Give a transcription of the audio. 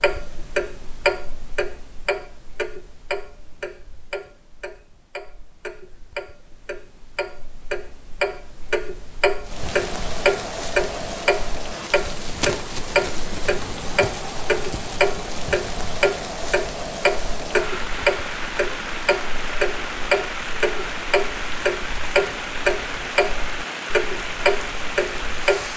(no speech)